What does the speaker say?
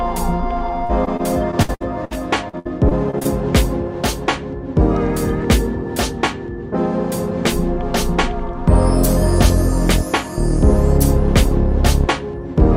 (no speech)